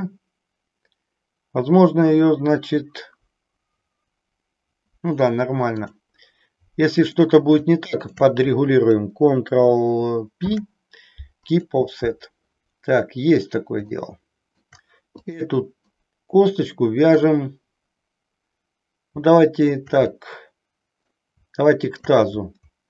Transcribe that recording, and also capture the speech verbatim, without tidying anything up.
Возможно, ее, значит... Ну да, нормально. Если что-то будет не так, подрегулируем. контрол-P, Keep Offset. Так, есть такое дело. Эту косточку вяжем. Ну, давайте так. Давайте к тазу.